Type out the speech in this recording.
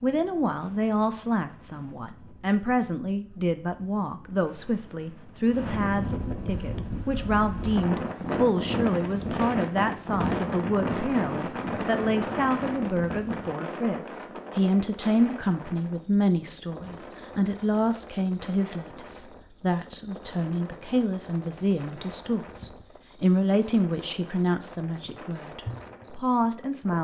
Within a while they all slacked somewhat, and presently did but walk, though swiftly, through the paths of the thicket, which Ralph deemed full surely was part of that side of the Wood Perilous that lay south of the Burg of the Four Friths. He entertained the company with many stories, and at last came to his latest, that of turning the Caliph and Vizier into stools, in relating which he pronounced the magic word, paused and smiled